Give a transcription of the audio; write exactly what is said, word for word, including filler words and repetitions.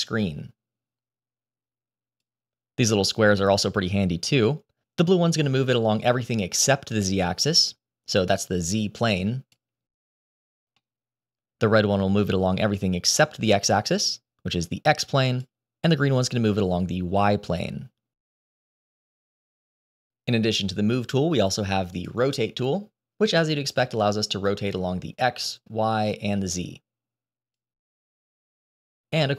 screen. These little squares are also pretty handy too. The blue one's going to move it along everything except the z-axis, so that's the z-plane. The red one will move it along everything except the x-axis, which is the x-plane, and the green one's going to move it along the y-plane. In addition to the move tool, we also have the rotate tool, which as you'd expect allows us to rotate along the x, y, and the z. And of